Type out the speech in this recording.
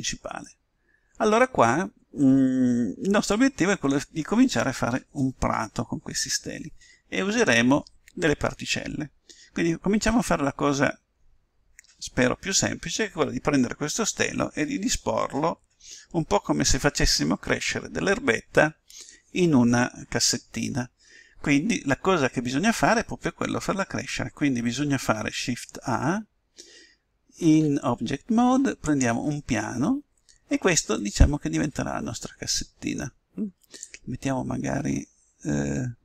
principale. Allora qua il nostro obiettivo è quello di cominciare a fare un prato con questi steli e useremo delle particelle. Quindi cominciamo a fare la cosa, spero, più semplice, che è quella di prendere questo stelo e di disporlo un po' come se facessimo crescere dell'erbetta in una cassettina. Quindi la cosa che bisogna fare è proprio quello, farla crescere. Quindi bisogna fare Shift A, in Object Mode prendiamo un piano e questo diciamo che diventerà la nostra cassettina. Mettiamo magari